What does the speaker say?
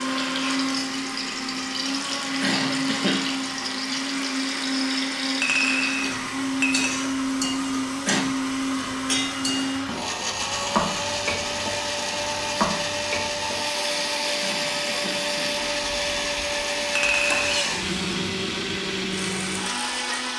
(no speech)